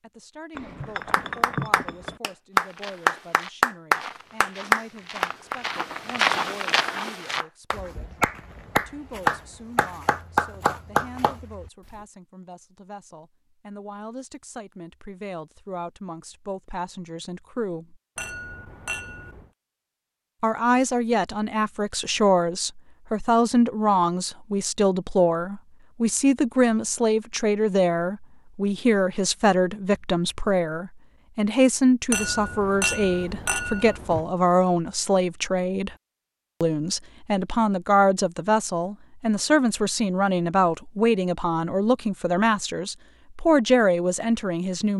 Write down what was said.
At the starting of the boat, cold water was forced into the boilers by the machinery, and, as might have been expected, one of the boilers immediately exploded. The 2 boats soon locked, so that the hands of the boats were passing from vessel to vessel, and the wildest excitement prevailed throughout amongst both passengers and crew. Our eyes are yet on Afric's shores. Her 1,000 wrongs we still deplore. We see the grim slave trader there. We hear his fettered victim's prayer, and hasten to the sufferer's aid, forgetful of our own slave trade. And upon the guards of the vessel, and the servants were seen running about, waiting upon or looking for their masters. Poor Jerry was entering his new